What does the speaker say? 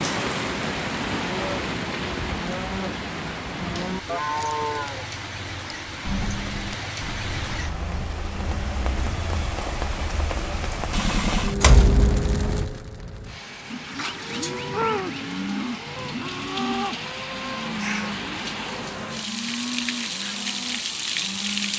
(no speech)